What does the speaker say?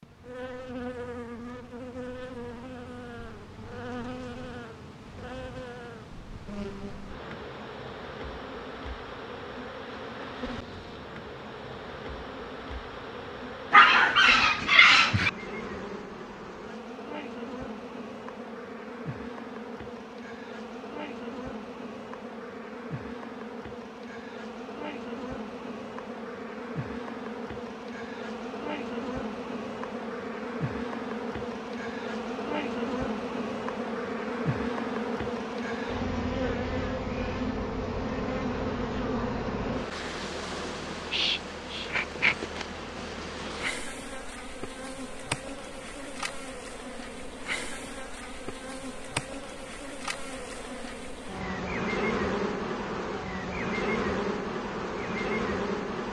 (no speech)